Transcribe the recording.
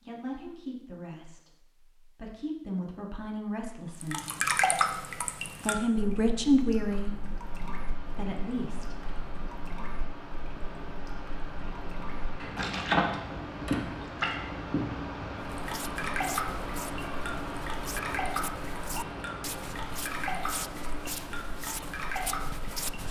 Yet let him keep the rest, but keep them with repining restlessness. Let him be rich and weary, then at least.